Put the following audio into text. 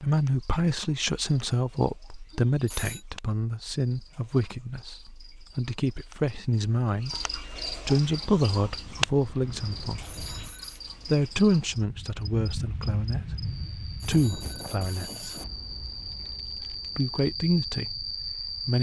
a man who piously shuts himself up to meditate upon the sin of wickedness, and to keep it fresh in his mind, joins a brotherhood of awful example. There are two instruments that are worse than a clarinet, two clarinets. With great dignity,